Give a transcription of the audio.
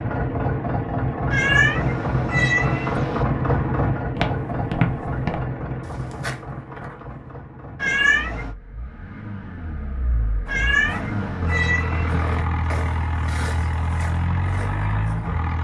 (no speech)